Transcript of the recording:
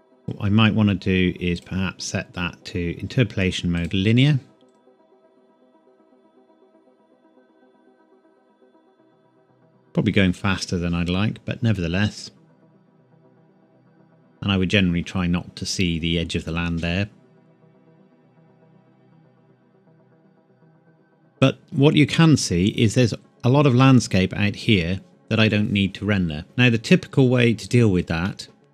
What I might want to do is perhaps set that to interpolation mode linear. Probably going faster than I'd like, but nevertheless. And I would generally try not to see the edge of the land there. But what you can see is there's a lot of landscape out here that I don't need to render. Now the typical way to deal with that